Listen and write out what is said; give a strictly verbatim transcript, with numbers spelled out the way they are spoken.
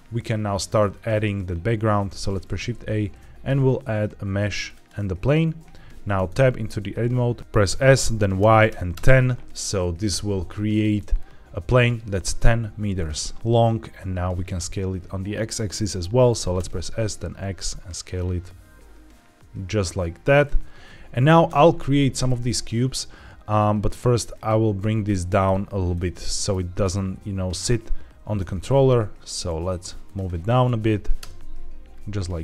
we can now start adding the background. So let's press Shift A and we'll add a mesh and the plane. Now tab into the edit mode, press S, then Y and ten. So this will create a plane that's ten meters long, and now we can scale it on the X-axis as well. So let's press S, then X and scale it just like that. And now I'll create some of these cubes, um, but first I will bring this down a little bit so it doesn't, you know, sit on the controller. So let's move it down a bit, just like